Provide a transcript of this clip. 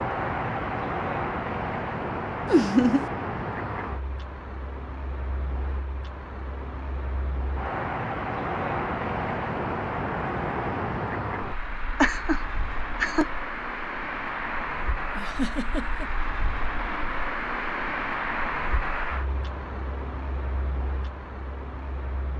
(no speech)